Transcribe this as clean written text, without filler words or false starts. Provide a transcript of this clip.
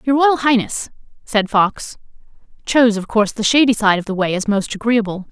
"Your Royal Highness," said Fawkes, chose of course the shady side of the way as most agreeable.